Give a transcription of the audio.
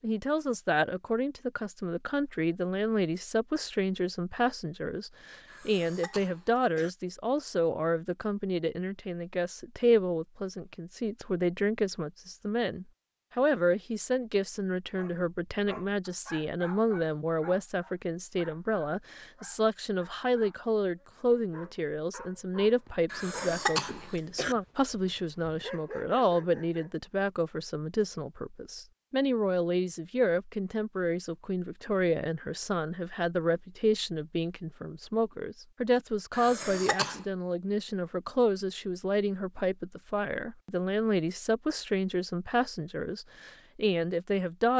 He tells us that, according to the custom of the country, the landladies sup with strangers and passengers, and, if they have daughters, these also are of the company to entertain the guests at table with pleasant conceits, where they drink as much as the men. However, he sent gifts in return to her Britannic Majesty, and among them were a West African state umbrella, a selection of highly colored clothing materials, and some native pipes and tobacco for the queen to smoke. Possibly she was not a smoker at all, but needed the tobacco for some medicinal purpose. Many royal ladies of Europe, contemporaries of Queen Victoria and her son, have had the reputation of being confirmed smokers. Her death was caused by the accidental ignition of her clothes as she was lighting her pipe at the fire. The landladies sup with strangers and passengers, and, if they have daughters,